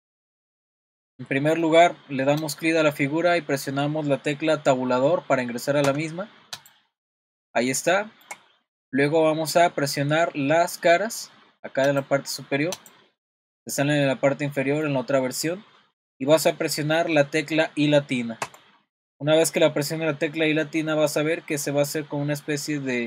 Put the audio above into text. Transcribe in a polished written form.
En primer lugar, le damos clic a la figura y presionamos la tecla tabulador para ingresar a la misma. Ahí está. Luego vamos a presionar las caras, acá en la parte superior. Te salen en la parte inferior en la otra versión. Y vas a presionar la tecla I latina. Una vez que la presiones la tecla I latina vas a ver que se va a hacer con una especie de